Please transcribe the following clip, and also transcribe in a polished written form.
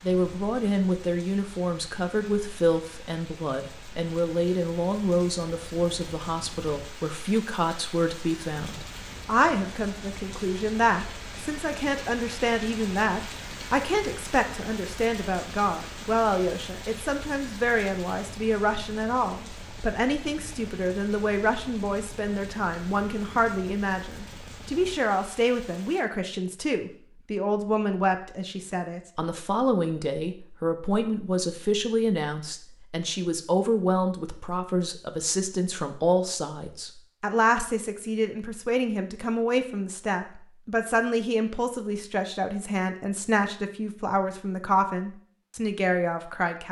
They were brought in with their uniforms covered with filth and blood, and were laid in long rows on the floors of the hospital, where few cots were to be found. I have come to the conclusion that, since I can't understand even that, I can't expect to understand about God. Well, Alyosha, it's sometimes very unwise to be a Russian at all. But anything stupider than the way Russian boys spend their time, one can hardly imagine. To be sure, I'll stay with them. We are Christians too. The old woman wept as she said it. On the following day, her appointment was officially announced, and she was overwhelmed with proffers of assistance from all sides. At last they succeeded in persuading him to come away from the step, but suddenly he impulsively stretched out his hand and snatched a few flowers from the coffin. Snegiryov cried